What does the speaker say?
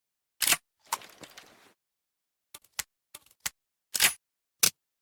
(no speech)